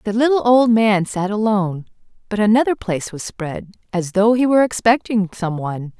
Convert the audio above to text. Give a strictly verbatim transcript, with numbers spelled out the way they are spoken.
The little old man sat alone, but another place was spread, as though he were expecting someone.